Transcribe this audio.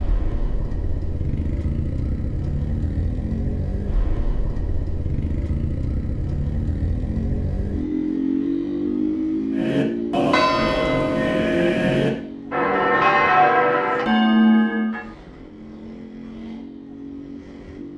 (no speech)